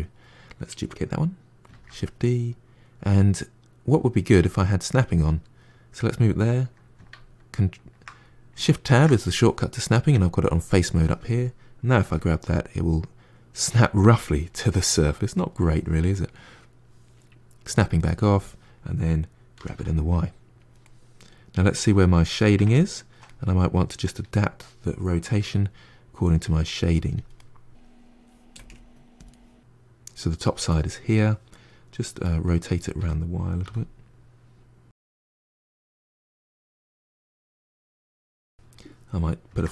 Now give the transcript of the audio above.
let's duplicate that one, Shift D, and what would be good if I had snapping on? So let's move it there. Shift Tab is the shortcut to snapping, and I've got it on face mode up here. Now if I grab that, it will snap roughly to the surface. Not great really, is it? Snapping back off, and then grab it in the Y. Now let's see where my shading is, and I might want to just adapt the rotation according to my shading. So the top side is here, just rotate it around the Y a little bit. I might put a